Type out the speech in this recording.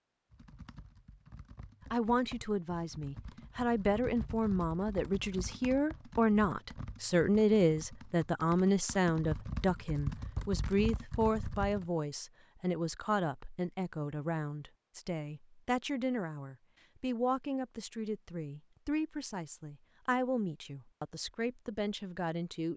I want you to advise me. Had I better inform Mamma that Richard is here, or not? Certain it is that the ominous sound of "duck him" was breathed forth by a voice, and it was caught up and echoed around. Stay. That's your dinner hour. Be walking up the street at 3. 3 precisely. I will meet you. The scrape the bench have got into